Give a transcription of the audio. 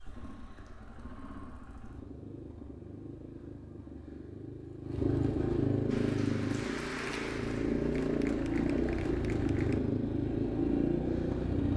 (no speech)